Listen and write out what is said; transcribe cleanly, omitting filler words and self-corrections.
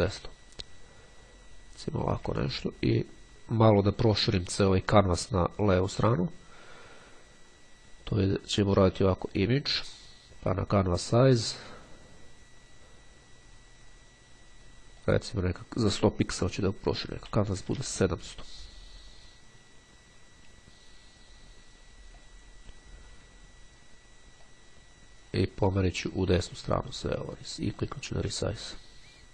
desno. Recimo ovako nešto i malo da proširim ceo ovaj kanvas na levu stranu. To ćemo raditi ovako image, pa na canvas size. Recimo za 100 piksela ću da proširim, canvas bude 700. I pomerit ću u desnu stranu sve ovo i kliknut ću na resize.